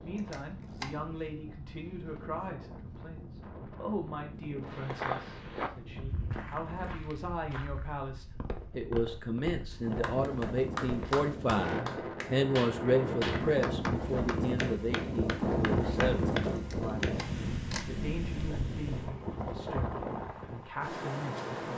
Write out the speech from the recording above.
Meantime, the young lady continued her cries and complaints. "Oh, my dear princess," said she, "how happy was I in your palace!" It was commenced in the autumn of 1845, and was ready for the press before the end of 1847. Alas! the danger you had been in was disturbed, and cast a mist before